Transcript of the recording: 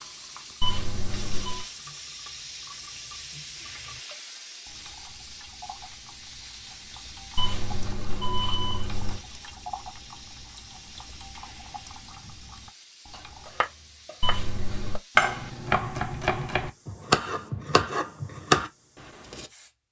(no speech)